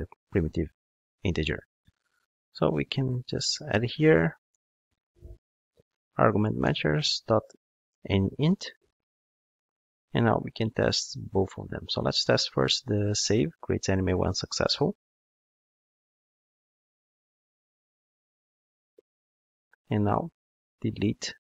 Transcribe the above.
primitive integer. So we can just add here argument matchers dot int, and now we can test both of them. So let's test first the save, creates anime when successful. And now delete